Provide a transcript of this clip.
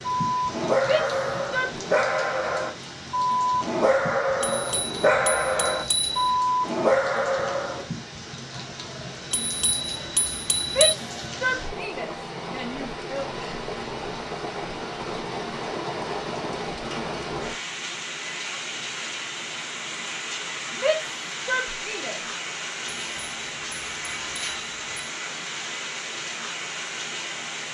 (no speech)